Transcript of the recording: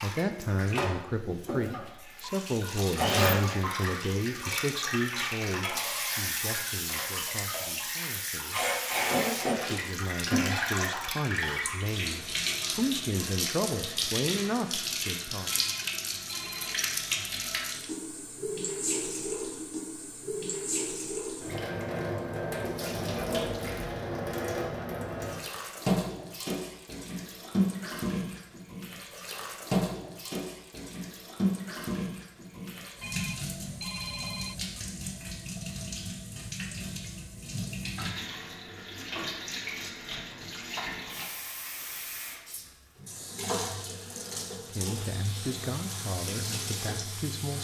At that time, on Cripple Creek, several boys ranging from a day to 6 weeks old, whose destinies were possibly promising, were affected with my master's ponderous name. Pumpkin's in trouble, plain enough, said Papa. Asked his godfather at the baptismal